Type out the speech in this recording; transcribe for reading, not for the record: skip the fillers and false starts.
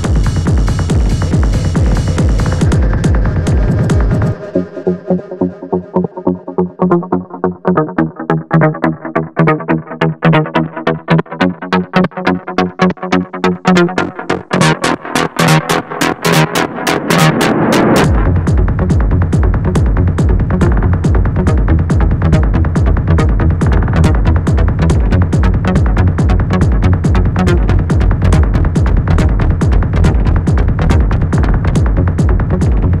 (no speech)